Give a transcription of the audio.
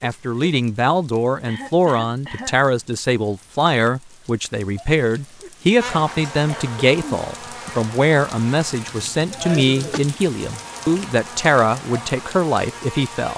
After leading Baldur and Floron to Tara's disabled flyer, which they repaired, he accompanied them to Gaethal, from where a message was sent to me in Helium, that Tara would take her life if he fell.